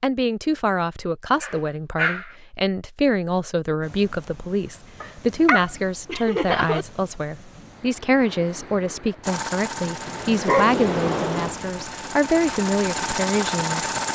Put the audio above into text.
and being too far off to accost the wedding party, and fearing also the rebuke of the police, the two maskers turned their eyes elsewhere. These carriages, or to speak more correctly, these wagon loads of maskers, are very familiar to Parisians.